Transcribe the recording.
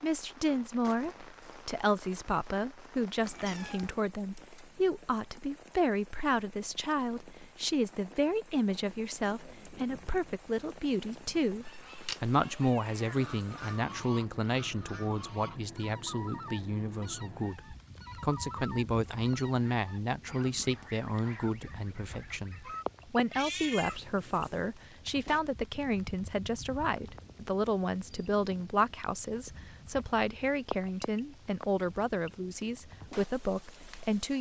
Mr. Dinsmore," to Elsie's papa, who just then came toward them, "you ought to be very proud of this child. She is the very image of yourself, and a perfect little beauty too." And much more has everything a natural inclination towards what is the absolutely universal good. Consequently both angel and man naturally seek their own good and perfection. When Elsie left her father, she found that the Carringtons had just arrived, the little ones to building blockhouses, supplied Harry Carrington, an older brother of Lucy's, with a book, and 2